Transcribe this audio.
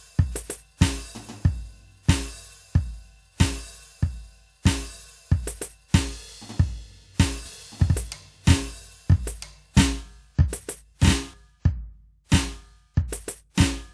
(no speech)